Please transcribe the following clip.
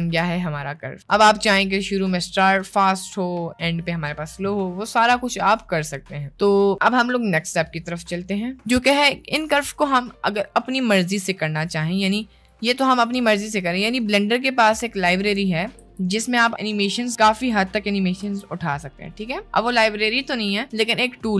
यह है हमारा कर्व। अब आप चाहें कि शुरू में स्टार्ट फास्ट हो, एंड पे हमारे पास स्लो हो, वो सारा कुछ आप कर सकते हैं। तो अब हम लोग नेक्स्ट स्टेप की तरफ चलते हैं, जो कि है इन कर्व को हम अगर अपनी मर्जी से करना चाहें, यानी ये तो हम अपनी मर्जी से करें, यानी ब्लेंडर के पास एक लाइब्रेरी है जिसमें आप एनिमेशंस काफी हद तक एनिमेशंस उठा सकते हैं, ठीक है। अब वो लाइब्रेरी तो नहीं है लेकिन एक टूल